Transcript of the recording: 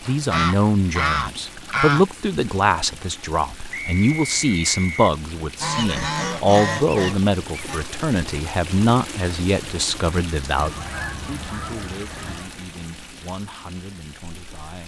These are known germs, but look through the glass at this drop, and you will see some bugs worth seeing, although the medical fraternity have not as yet discovered the value. Do people live to even 125?